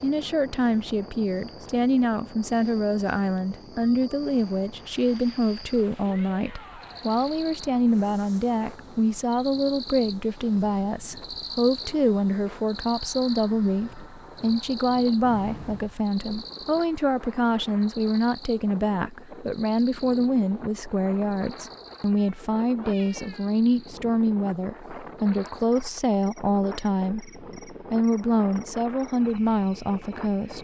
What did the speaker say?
In a short time she appeared, standing out from Santa Rosa Island, under the lee of which she had been hove to all night. While we were standing about on deck, we saw the little brig drifting by us, hove to under her fore topsail double reefed, and she glided by like a phantom. Owing to our precautions, we were not taken aback, but ran before the wind with square yards; and we had 5 days of rainy, stormy weather, under close sail all the time, and were blown several hundred miles off the coast.